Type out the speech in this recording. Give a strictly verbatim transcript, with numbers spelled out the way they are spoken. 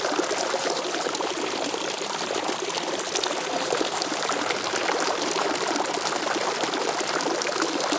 (no speech)